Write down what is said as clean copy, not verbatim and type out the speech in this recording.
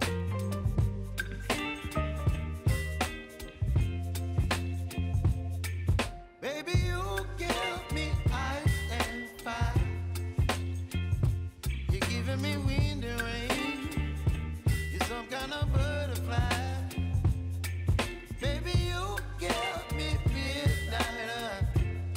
Baby, you give me ice and fire. You're giving me wind and rain. You're some kind of butterfly. Baby, you give me midnight.